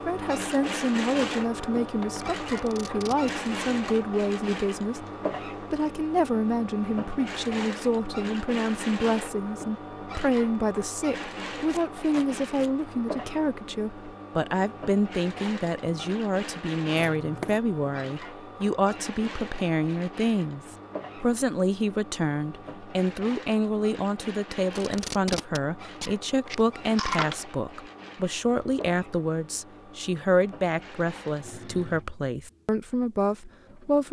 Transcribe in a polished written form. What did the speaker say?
Fred has sense and knowledge enough to make him respectable if he likes in some good worldly business, but I can never imagine him preaching and exhorting and pronouncing blessings and praying by the sick without feeling as if I were looking at a caricature. But I've been thinking that as you are to be married in February, you ought to be preparing your things. Presently he returned and threw angrily onto the table in front of her a checkbook and passbook, but shortly afterwards she hurried back breathless to her place. From above, well,